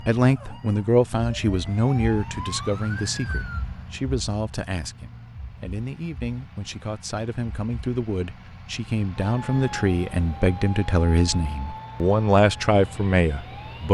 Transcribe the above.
At length, when the girl found she was no nearer to discovering the secret, she resolved to ask him, and in the evening, when she caught sight of him coming through the wood, she came down from the tree and begged him to tell her his name. One last try for Maya.